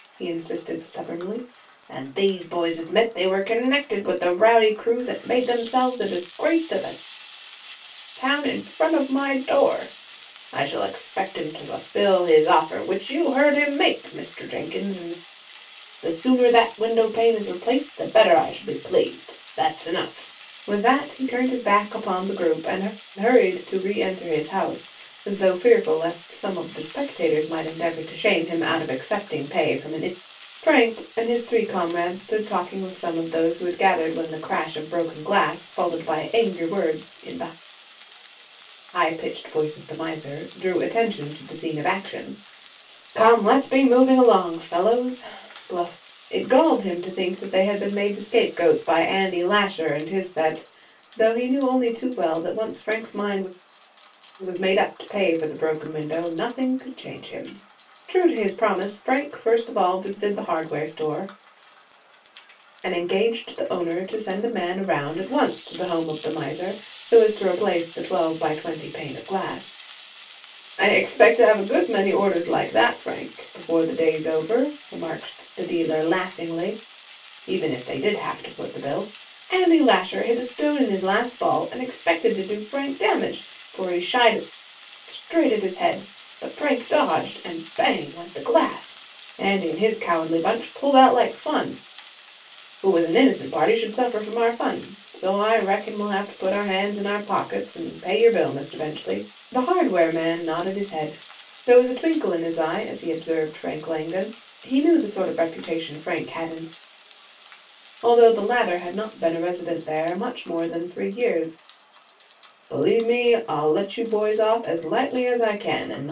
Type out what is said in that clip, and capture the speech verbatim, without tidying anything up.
he insisted stubbornly. And these boys admit they were connected with the rowdy crew that made themselves a disgrace to the town in front of my door. I shall expect him to fulfill his offer, which you heard him make, Mister Jenkins, and the sooner that window pane is replaced, the better I shall be pleased. That's enough." With that, he turned his back upon the group and hurried to re-enter his house, as though fearful lest some of the spectators might endeavour to shame him out of accepting pay from an idiot. Frank and his three comrades stood talking with some of those who had gathered when the crash of broken glass, followed by angry words in the high-pitched voice of the miser, drew attention to the scene of action. "Come, let's be moving along, fellows," bluffed. It galled him to think that they had been made the scapegoats by Andy Lasher and his set, though he knew only too well that once Frank's mind was made up to pay for the broken window, nothing could change him. True to his promise, Frank first of all visited the hardware store and engaged the owner to send a man around at once to the home of the miser, so as to replace the twelve by twenty pane of glass. "I expect to have a good many orders like that, Frank, before the day's over," remarked the dealer laughingly, even if they did have to foot the bill. Andy Lasher hit a stone in his last ball and expected to do Frank damage, for he shied it straight at his head, but Frank dodged, and bang went the glass. Andy and his cowardly bunch pulled out like fun. Who with an innocent party should suffer from our fun, so I reckon we'll have to put our hands in our pockets and pay your bill, Mister Benchley." The hardware man nodded his head. There was a twinkle in his eye as he observed Frank Langdon. He knew the sort of reputation Frank had in, although the latter had not been a resident there much more than three years. "Believe me, I'll let you boys off as lightly as I can, and